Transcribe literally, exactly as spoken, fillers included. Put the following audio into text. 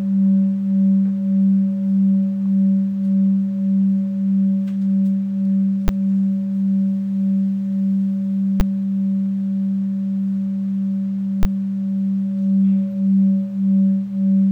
(no speech)